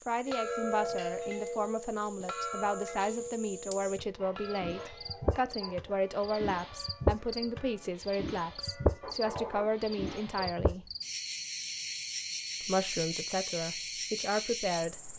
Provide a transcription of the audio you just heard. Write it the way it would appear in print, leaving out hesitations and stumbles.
Fry the eggs in butter in the form of an omelet about the size of the meat over which it will be laid, cutting it where it overlaps and putting the pieces where it lacks, so as to cover the meat entirely. Mushrooms, etc., which are prepared,